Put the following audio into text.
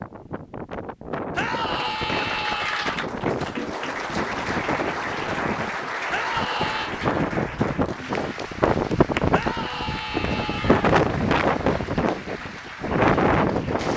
(no speech)